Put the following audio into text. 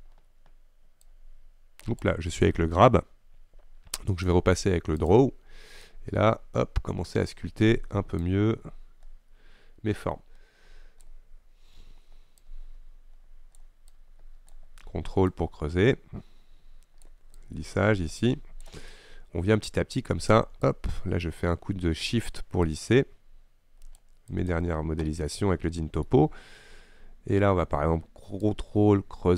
Oups là, je suis avec le grab. Donc je vais repasser avec le draw. Et là, hop, commencer à sculpter un peu mieux mes formes. CTRL pour creuser. Lissage ici. On vient petit à petit comme ça. Hop, là je fais un coup de Shift pour lisser mes dernières modélisations avec le DIN Topo. Et là on va par exemple CTRL creuser.